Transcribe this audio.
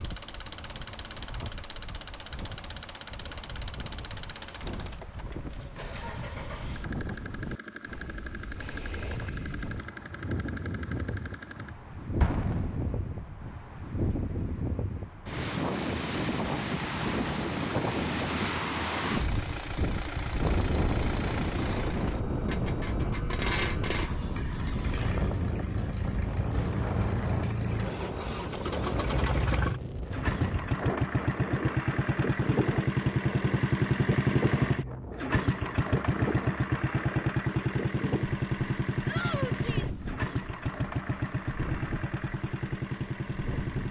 (no speech)